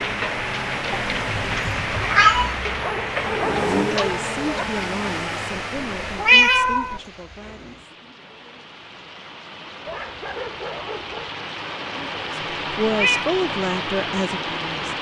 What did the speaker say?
Employees seem to be aligned with some inner and inextinguishable burdens. War is full of laughter as it was.